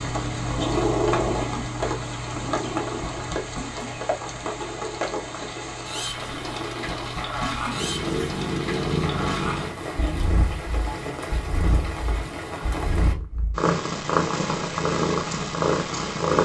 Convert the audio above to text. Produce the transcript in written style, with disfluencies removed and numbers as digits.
(no speech)